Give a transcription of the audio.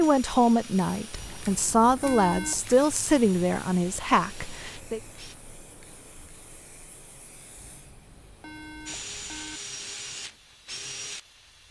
He went home at night and saw the lad still sitting there on his hack.